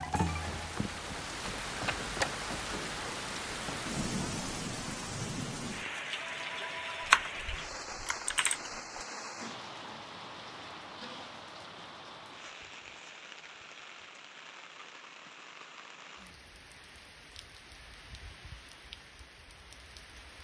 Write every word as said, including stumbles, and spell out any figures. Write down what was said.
(no speech)